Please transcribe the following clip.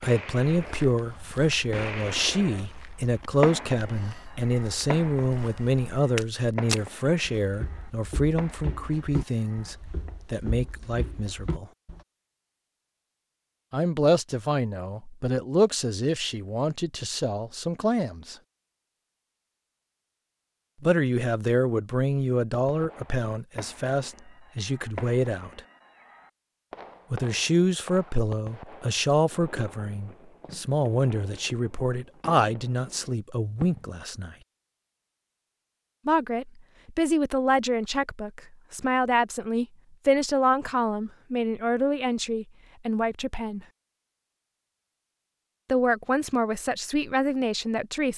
I had plenty of pure, fresh air while she, in a closed cabin and in the same room with many others, had neither fresh air nor freedom from creepy things that make life miserable. I'm blessed if I know, but it looks as if she wanted to sell some clams. Butter you have there would bring you $1 a pound as fast as you could weigh it out. With her shoes for a pillow, a shawl for covering, small wonder that she reported, "I did not sleep a wink last night." Margaret, busy with the ledger and checkbook, smiled absently, finished a long column, made an orderly entry, and wiped her pen. The work once more with such sweet resignation that Therese